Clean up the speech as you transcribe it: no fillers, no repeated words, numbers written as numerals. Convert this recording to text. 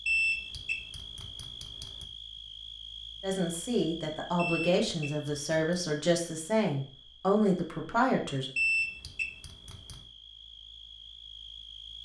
Doesn't see that the obligations of the service are just the same, only the proprietors